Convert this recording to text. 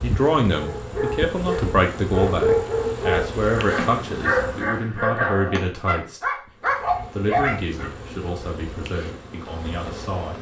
In drawing them, be careful not to break the gore bag, as wherever it touches, it would impart a very bitter taste. The liver and gizzard should also be preserved on the other side.